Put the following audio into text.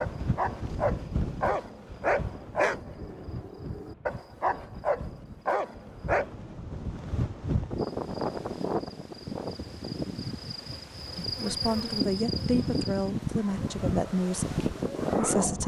Responded with a yet deeper thrill to the match of that music. Necessity.